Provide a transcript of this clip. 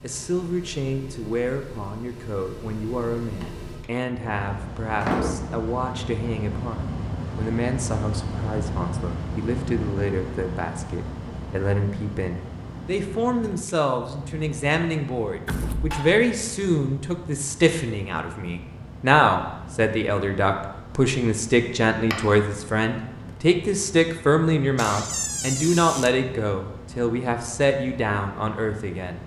A silver chain to wear upon your coat when you are a man, and have, perhaps, a watch to hang upon. When the man saw how surprised Hans looked, he lifted the lid of the basket and let him peep in. They formed themselves into an examining board, which very soon took the stiffening out of me. "Now," said the elder duck, pushing the stick gently towards his friend, "take this stick firmly in your mouth, and do not let it go till we have set you down on earth again."